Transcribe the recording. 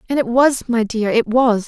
And it was, my dear, it was.